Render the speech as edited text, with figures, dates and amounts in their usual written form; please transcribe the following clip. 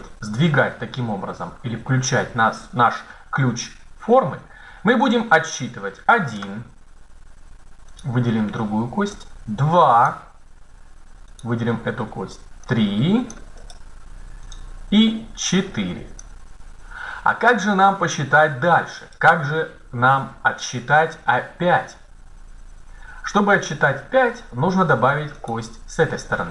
сдвигать таким образом или включать наш ключ формы, мы будем отсчитывать 1, выделим другую кость, 2, выделим эту кость, 3 и 4. А как же нам посчитать дальше? Как же нам отсчитать 5? Чтобы отсчитать 5, нужно добавить кость с этой стороны.